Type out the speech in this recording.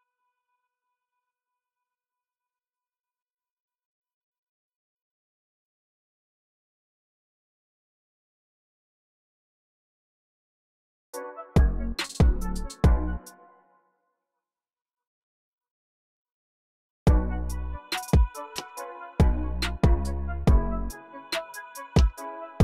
(no speech)